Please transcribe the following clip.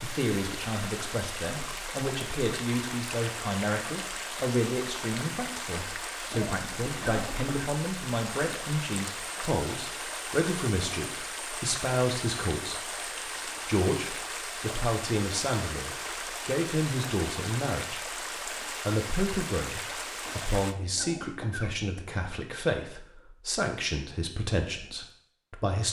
theories which I have expressed there, and which appear to you to be so chimerical, are really extremely practical. So practical that I depend upon them for my bread and cheese. Charles, ready for mischief, espoused his cause. George, the Palatine of Sandalwood, gave him his daughter in marriage, and the Pope of Rome, upon his secret confession of the Catholic faith, sanctioned his pretensions. By